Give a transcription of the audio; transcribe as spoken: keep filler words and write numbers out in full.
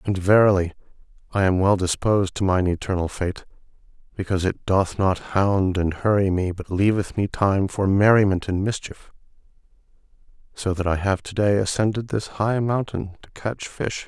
And verily, I am well disposed to mine eternal fate, because it doth not hound and hurry me, but leaveth me time for merriment and mischief, so that I have today ascended this high mountain to catch fish,